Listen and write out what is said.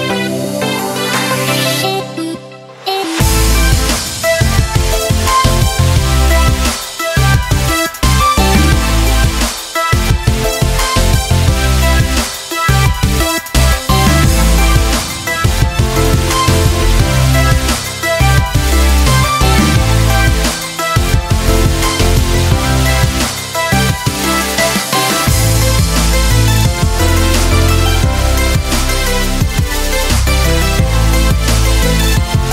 (no speech)